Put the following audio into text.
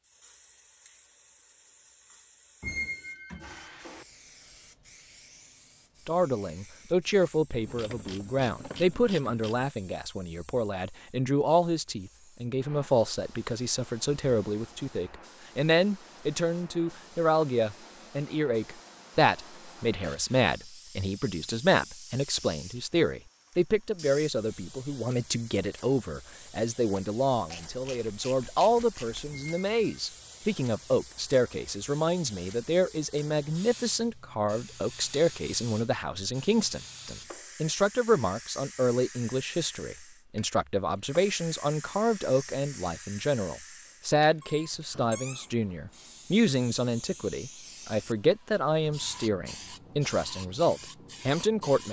Startling, though cheerful paper of a blue ground. They put him under laughing gas one year, poor lad, and drew all his teeth, and gave him a false set because he suffered so terribly with toothache. And then it turned to neuralgia and earache. That made Harris mad, and he produced his map and explained his theory. They picked up various other people who wanted to get it over as they went along until they had absorbed all the persons in the maze. Speaking of oak staircases reminds me that there is a magnificent carved oak staircase in one of the houses in Kingston. Instructive remarks on early English history. Instructive observations on carved oak and life in general. Sad case of Stuyvesant Jr. Musings on antiquity. I forget that I am steering. Interesting result. Hampton Court